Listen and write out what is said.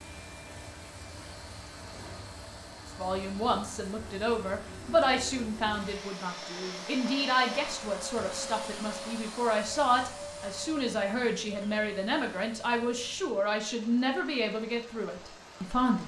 Volume once and looked it over, but I soon found it would not do. Indeed, I guessed what sort of stuff it must be before I saw it. As soon as I heard she had married an emigrant, I was sure I should never be able to get through it.